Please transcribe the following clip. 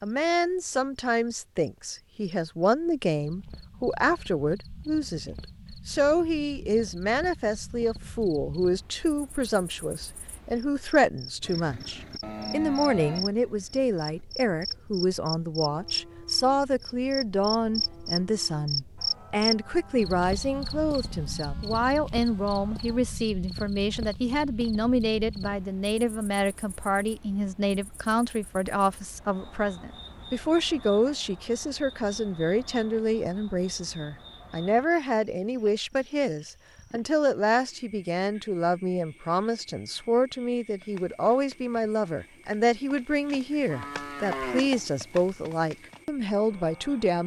A man sometimes thinks he has won the game who afterward loses it. So he is manifestly a fool who is too presumptuous and who threatens too much. In the morning, when it was daylight, Eric, who was on the watch, saw the clear dawn and the sun, and quickly rising, clothed himself. While in Rome, he received information that he had been nominated by the Native American Party in his native country for the office of president. Before she goes, she kisses her cousin very tenderly and embraces her. I never had any wish but his, until at last he began to love me and promised and swore to me that he would always be my lover and that he would bring me here. That pleased us both alike. I am held by two damsels